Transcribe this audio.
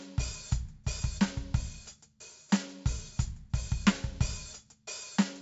(no speech)